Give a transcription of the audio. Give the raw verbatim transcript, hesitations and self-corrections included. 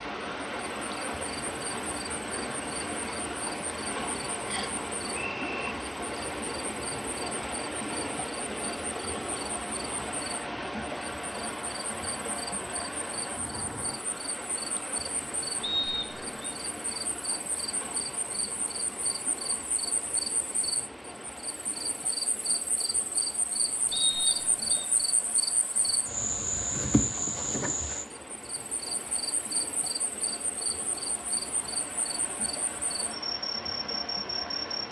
(no speech)